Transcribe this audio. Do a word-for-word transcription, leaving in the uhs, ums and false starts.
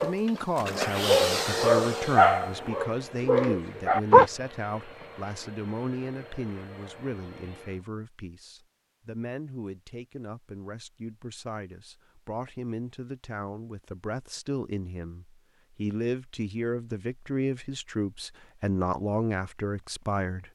The main cause, however, of their return was because they knew that when they set out, Lacedaemonian opinion was really in favor of peace. The men who had taken up and rescued Brasidas brought him into the town with the breath still in him. He lived to hear of the victory of his troops, and not long after expired.